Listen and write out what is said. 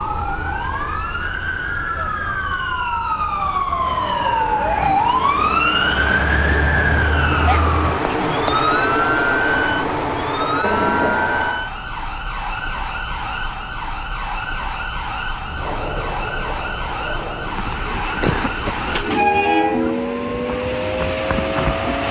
(no speech)